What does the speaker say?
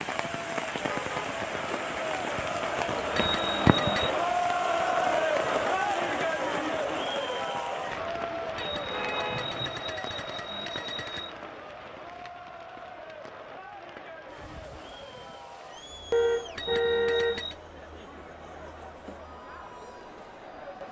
(no speech)